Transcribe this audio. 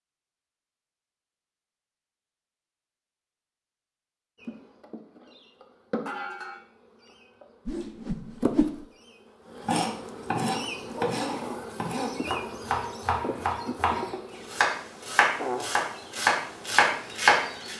(no speech)